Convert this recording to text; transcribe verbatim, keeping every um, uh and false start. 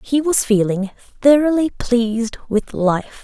He was feeling thoroughly pleased with life.